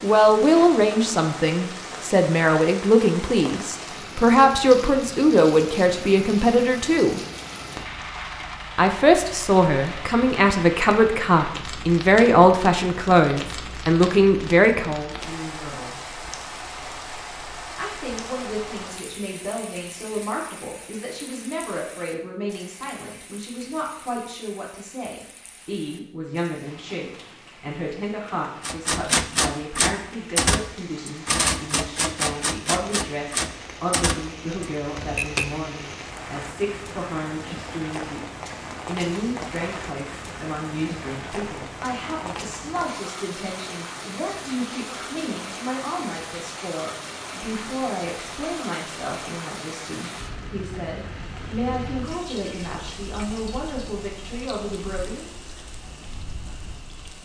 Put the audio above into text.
"Well, we'll arrange something," said Merriwig, looking pleased. "Perhaps your Prince Udo would care to be a competitor too." I first saw her coming out of a covered cart in very old-fashioned clothes and looking very cold and miserable. I think one of the things which made Belvane so remarkable is that she was never afraid of remaining silent when she was not quite sure what to say. E was younger than she, and her tender heart was touched by the apparently desolate conditions in which she found the oddly dressed, odd-looking little girl that was morning, as sick for home as doing it, in a new, strange place among new, strange people. "I haven't the slightest intention. What do you keep clinging to my arm like this for?" "Before I explain myself, Your Majesty," he said, "may I congratulate you, Majesty, on your wonderful victory over the Brodie?"